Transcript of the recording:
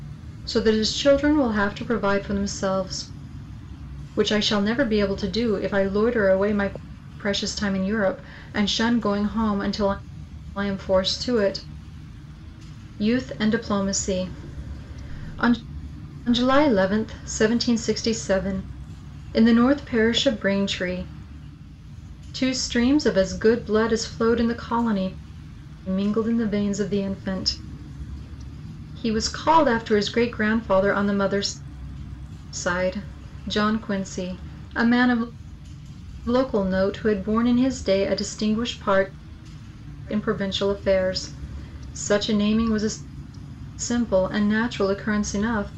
so that his children will have to provide for themselves, which I shall never be able to do if I loiter away my precious time in Europe and shun going home until I am forced to it. Youth and Diplomacy. On July 11th, 1767, in the North Parish of Braintree, 2 streams of as good blood as flowed in the colony mingled in the veins of the infant. He was called after his great-grandfather on the mother's side, John Quincy, a man of local note who had borne in his day a distinguished part in provincial affairs. Such a naming was a simple and natural occurrence enough,